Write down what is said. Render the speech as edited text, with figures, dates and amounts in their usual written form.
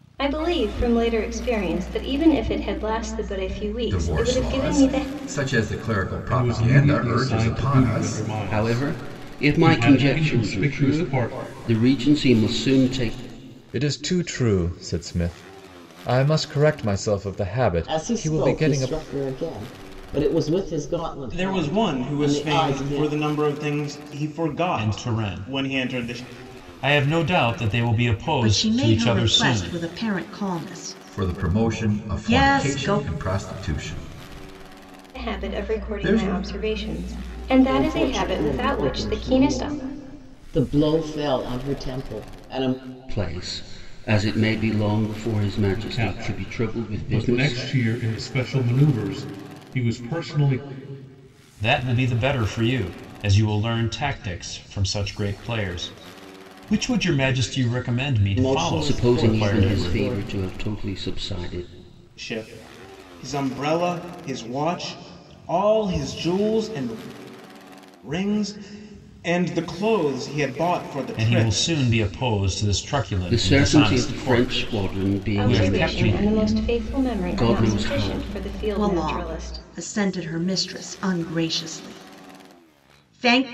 I believe from later experience that even if it had lasted but a few weeks, it would have given me the... such as the clerical propaganda urges upon us. However, if my conjectures are true, the Regency must soon take... It is too true, said Smith. I must correct myself of the habit. As he spoke, will be getting he struck her again, but it was with his gauntlet. There was one who was famed for the number of things he forgot in Turin when he entered the... I have no doubt that they will be opposed to each other soon. But she made her request with apparent calmness. For the promotion of fornication and prostitution. The habit of recording my observations, and that is a habit without which the keenest of... The blow fell on her temple, and a place, as it may be long before His Majesty should be troubled with business. But next year, in his special maneuvers, he was personally... That will be the better for you, as you will learn tactics from such great players. Which would your Majesty recommend me to follow? Supposing even his fever to have totally subsided. Ship, his umbrella, his watch, all his jewels and rings, and the clothes he had bought for the trip. And he will soon be opposed to this truculent and dishonest court. The certainty of the French squadron being observation and the most faithful memory are not sufficient for the field naturalist. Assented her mistress ungraciously. Thank